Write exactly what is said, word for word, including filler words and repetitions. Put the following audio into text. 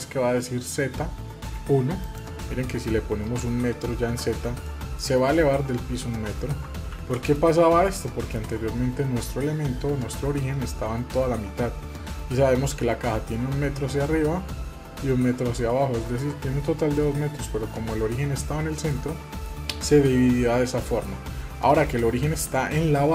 que va a decir Z uno. Miren que si le ponemos un metro ya en Z, se va a elevar del piso un metro. ¿Por qué pasaba esto? Porque anteriormente nuestro elemento, nuestro origen, estaba en toda la mitad. Y sabemos que la caja tiene un metro hacia arriba y un metro hacia abajo, es decir, tiene un total de dos metros, pero como el origen estaba en el centro, se dividía de esa forma. Ahora que el origen está en la